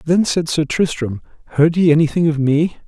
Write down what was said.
Then said Sir Tristram, Heard ye anything of me?